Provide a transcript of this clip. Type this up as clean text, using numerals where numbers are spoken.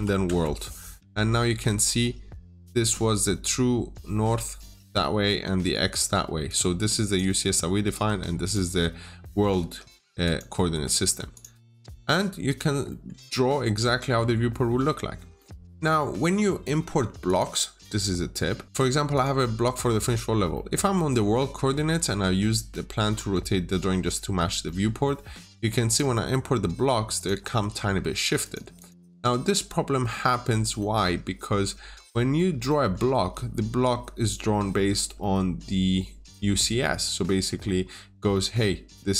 and then world. And now you can see this was the true north that way and the X that way. So this is the UCS that we defined, and this is the world coordinate system. And you can draw exactly how the viewport will look like. Now, when you import blocks, this is a tip. For example, I have a block for the fringe floor level. If I'm on the world coordinates and I use the plan to rotate the drawing just to match the viewport, you can see when I import the blocks, they come tiny bit shifted. Now, this problem happens. Why? Because when you draw a block, the block is drawn based on the UCS. So basically goes, hey, this